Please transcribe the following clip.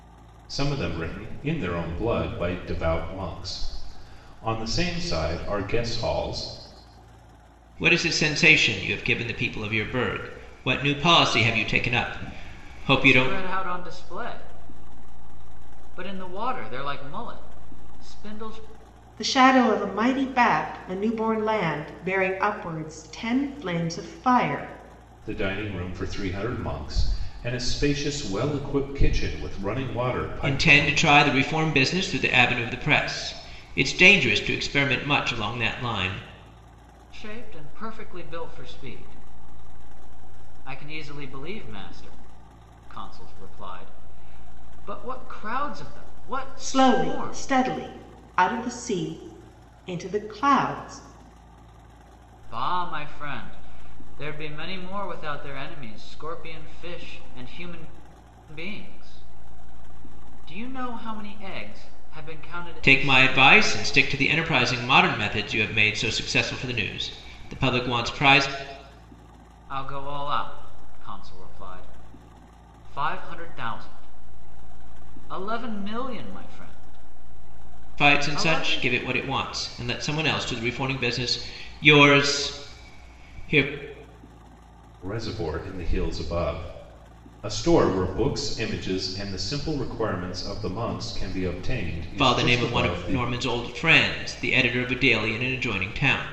some of them written in their own blood by devout monks. On the same side are guest halls. What is the sensation you have given the people of your burg? What new policy have you taken up? Hope you don't... Spread out on display. But in the water, they're like mullet. Spindles... The shadow of a mighty bat, a newborn land, bearing upwards 10 flames of fire. The dining room for 300 monks, and a spacious, well-equipped kitchen with running water. Intend to try the reform business through the avenue of the press. It's dangerous to experiment much along that line. Shaped and perfectly built for speed. I can easily believe, Master, consuls replied. But what crowds of them? What slowly, storm? Steadily, out of the sea, into the clouds. Bah, my friend, there'd be many more without their enemies, scorpion, fish, and human beings. Do you know how many eggs have been counted? Take my advice and stick to the enterprising modern methods you have made so successful for the news. The public wants prize. I'll go all out, Consul replied. 500,000. 11 million, my friend. Fights and such, give it what it wants, and let someone else do the reforming business. Yours... Here. Reservoir in the hills above. A store where books, images, and the simple requirements of the monks can be obtained. Follow the name of one of Norman's old friends, the editor of a daily in an adjoining town.